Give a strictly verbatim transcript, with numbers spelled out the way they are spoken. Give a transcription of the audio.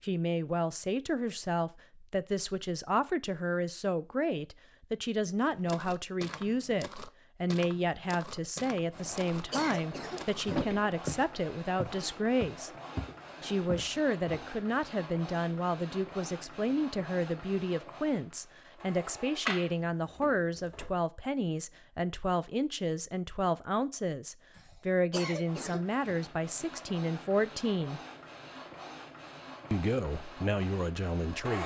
She may well say to herself that this which is offered to her is so great that she does not know how to refuse it, and may yet have to say at the same time that she cannot accept it without disgrace. She was sure that it could not have been done while the Duke was explaining to her the beauty of quints, and expatiating on the horrors of twelve pennies, and twelve inches, and twelve ounces, variegated in some matters by sixteen and fourteen. You go, now you're a gentleman tree.